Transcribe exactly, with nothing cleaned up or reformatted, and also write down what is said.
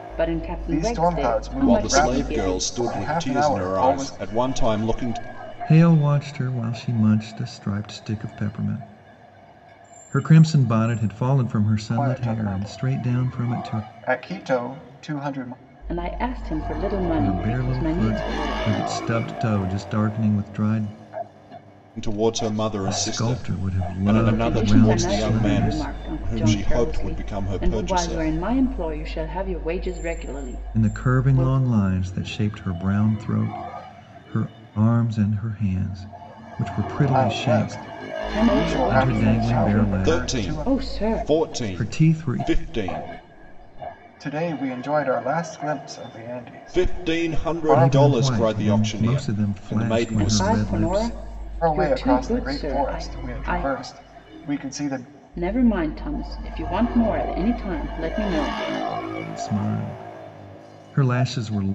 But in Captain These storm clouds move while the slave girl stood with tears in her eyes, at one time looking to... Hale watched her while she munched a striped stick of peppermint. Her crimson bonnet had fallen from her sunlit hair and straight down from it to her. At Quito, two hundred... And I asked him for little money. Her bare little foot, with its stubbed toe just darkening with dried... towards her mother and sister, would have and another towards the young man whom she hoped would become her and purchaser. And while you're in my employ, you shall have your wages regularly. In the curving long lines that shaped her brown throat, her arms and her hands, which were prettily shaped, and her dangling bare legs. Thirteen. Oh, sir. Fourteen. Her teeth were... Fifteen. Today we enjoyed our last glimpse of the Andes. Fifteen hundred dollars, cried the auctioneer. Most of them flashed the maiden was red lips. Far away across the great forest we had traversed, we could see the... Never mind, Thomas. If you want more at any time, let me know. Smile. Her lashes were